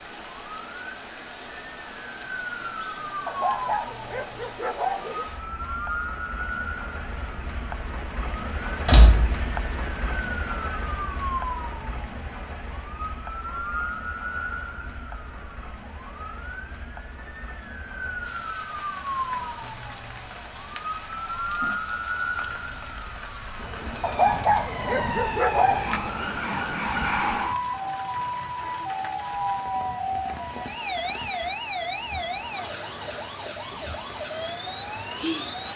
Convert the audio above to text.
(no speech)